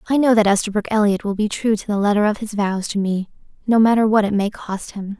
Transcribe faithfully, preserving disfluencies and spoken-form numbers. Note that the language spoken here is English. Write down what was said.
I know that Esterbrook Elliott will be true to the letter of his vows to me, no matter what it may cost him.